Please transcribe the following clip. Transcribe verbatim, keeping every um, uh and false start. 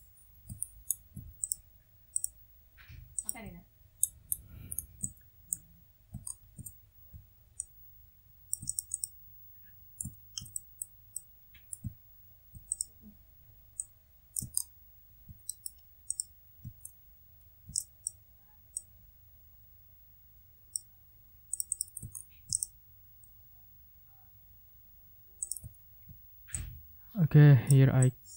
Makan na. Okay, here I